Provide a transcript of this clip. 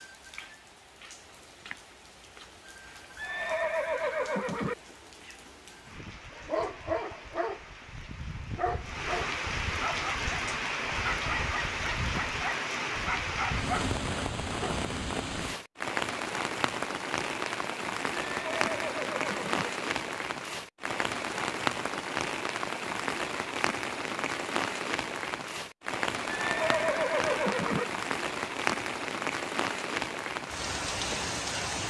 (no speech)